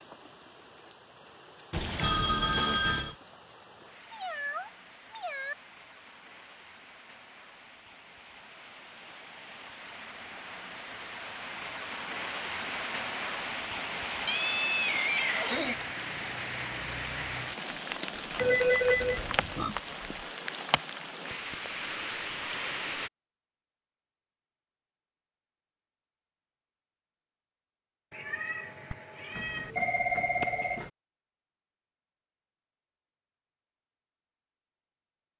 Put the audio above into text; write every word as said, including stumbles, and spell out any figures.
(no speech)